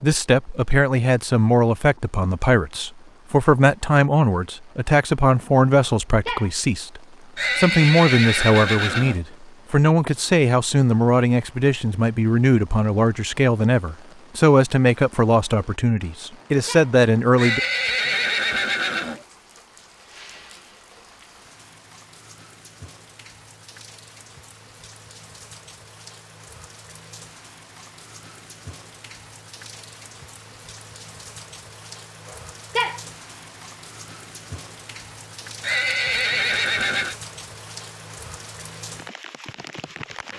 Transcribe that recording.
This step apparently had some moral effect upon the pirates, for from that time onwards, attacks upon foreign vessels practically ceased. Something more than this, however, was needed, for no one could say how soon the marauding expeditions might be renewed upon a larger scale than ever, so as to make up for lost opportunities. It is said that in early